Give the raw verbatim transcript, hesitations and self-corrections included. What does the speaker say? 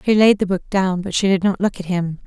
He laid the book down, but she did not look at him.